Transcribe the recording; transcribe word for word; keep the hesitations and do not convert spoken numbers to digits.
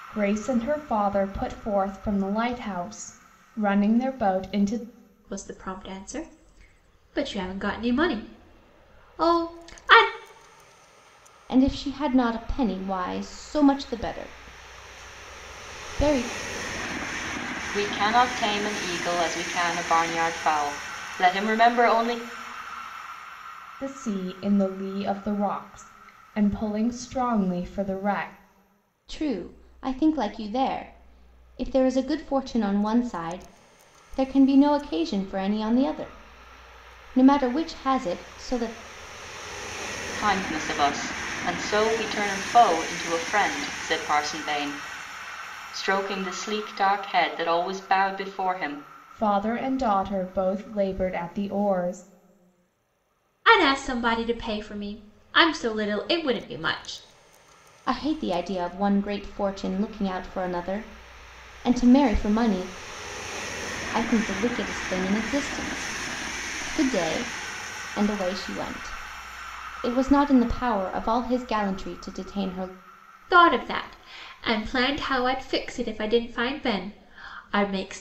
Grace and her father put forth from the lighthouse, running their boat into... was the prompt answer. But you haven't got any money. Oh, I... And if she had not a penny, why, so much the better. Very... We cannot tame an eagle as we can a barnyard fowl. Let him remember only... the sea in the lee of the rocks, and pulling strongly for the wreck. True, I think like you there. If there is a good fortune on one side, there can be no occasion for any on the other. No matter which has it, so that... Kindness of us, and so we turn a foe into a friend, said Parson Bain, stroking the sleek dark head that always bowed before him. Father and daughter both laboured at the oars. I'd ask somebody to pay for me. I'm so little it wouldn't be much. I hate the idea of one great fortune looking out for another, and to marry for money, I think the wickedest thing in existence. Good day, and away she went. It was not in the power of all his gallantry to detain her. Thought of that, and planned how I'd fix it if I didn't find Ben. I'd make